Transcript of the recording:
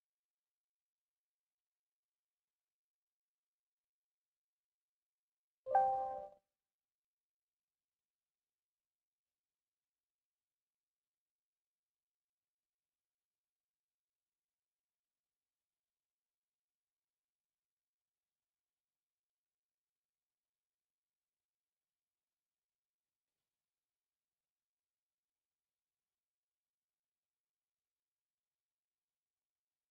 (no speech)